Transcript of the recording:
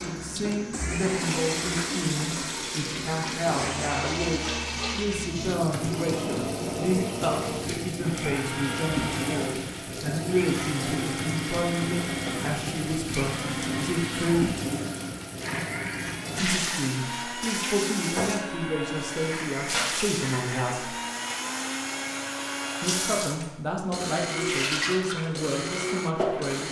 Sim, definitely it can help with physical face return and creating employment actually This possibility activation strategy is among us. This pattern does not like to because the work is too much